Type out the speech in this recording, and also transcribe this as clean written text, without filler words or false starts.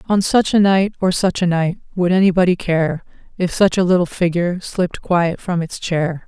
On such a night or such a night, would anybody care if such a little figure slipped quiet from its chair?